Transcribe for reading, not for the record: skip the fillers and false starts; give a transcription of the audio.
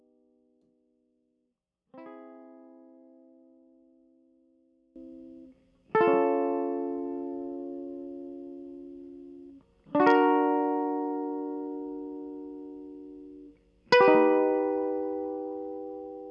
(no speech)